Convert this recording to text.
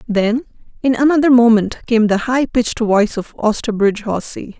Then, in another moment, came the high-pitched voice of Osterbridge Hawsey.